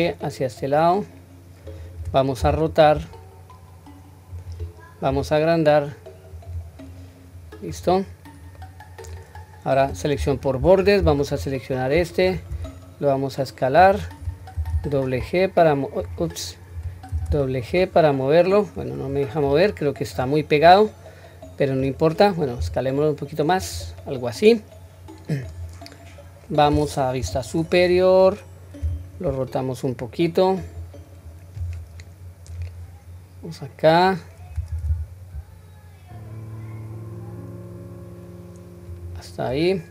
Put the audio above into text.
hacia este lado, vamos a rotar, vamos a agrandar, listo. Ahora selección por bordes, vamos a seleccionar este, lo vamos a escalar, doble G para moverlo. Bueno, no me deja mover, creo que está muy pegado, pero no importa. Bueno, escalémoslo un poquito más, algo así. Vamos a vista superior, lo rotamos un poquito, vamos acá, hasta ahí,